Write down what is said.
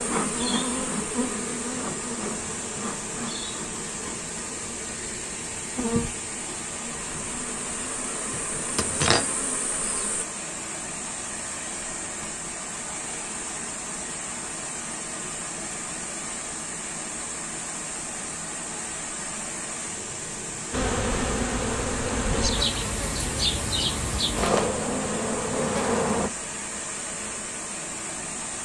(no speech)